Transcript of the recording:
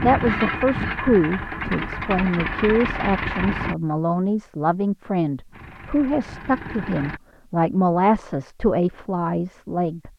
That was the first clue to explain the curious actions of Maloney's loving friend, who has stuck to him like molasses to a fly's leg.